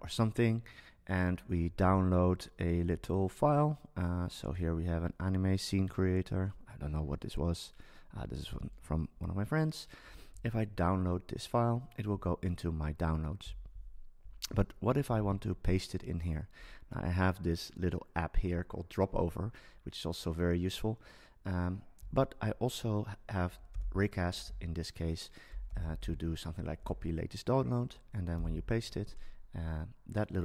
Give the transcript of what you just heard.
or something, and we download a little file. So here we have an anime scene creator. I don't know what this was. This is from one of my friends. If I download this file, it will go into my downloads. But what if I want to paste it in here? Now I have this little app here called Dropover, which is also very useful. But I also have Recast in this case to do something like copy latest download, and then when you paste it, that little